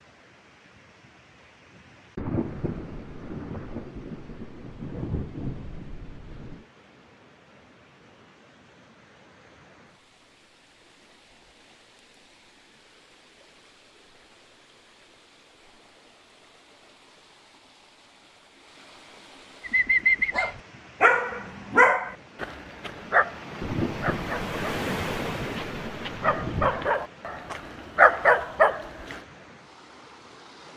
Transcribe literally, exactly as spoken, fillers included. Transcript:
(no speech)